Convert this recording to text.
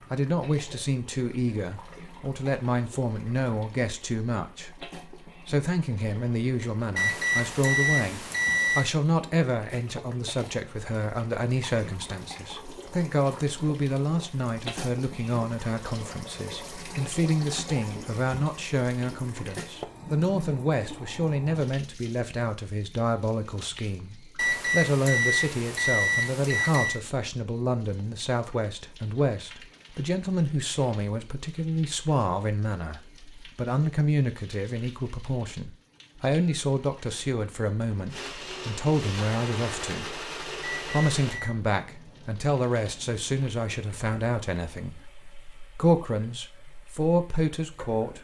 I did not wish to seem too eager, or to let my informant know or guess too much. So thanking him in the usual manner, I strolled away. I shall not ever enter on the subject with her under any circumstances. Thank God this will be the last night of her looking on at our conferences, and feeling the sting of our not showing our confidence. The North and West were surely never meant to be left out of his diabolical scheme, let alone the city itself and the very heart of fashionable London in the south-west and west. The gentleman who saw me was particularly suave in manner, but uncommunicative in equal proportion. I only saw Dr. Seward for a moment, and told him where I was off to, promising to come back and tell the rest so soon as I should have found out anything. Corcoran's, 4 Poter's Court,